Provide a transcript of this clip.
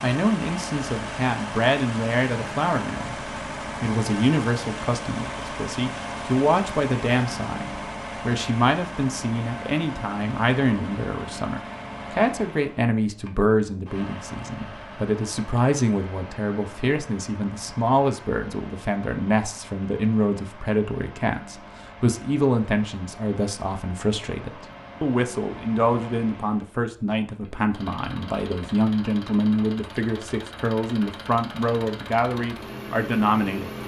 I know an instance of a cat bred and reared at a flour mill. It was a universal custom with this pussy to watch by the dam side, where she might have been seen at any time, either in winter or summer. Cats are great enemies to birds in the breeding season, but it is surprising with what terrible fierceness even the smallest birds will defend their nests from the inroads of predatory cats, whose evil intentions are thus often frustrated. A whistle indulged in upon the first night of a pantomime by those young gentlemen with the figure 6 curls in the front row of the gallery are denominated